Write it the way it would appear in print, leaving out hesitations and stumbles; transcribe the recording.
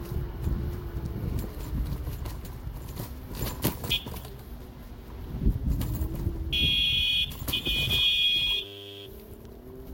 (no speech)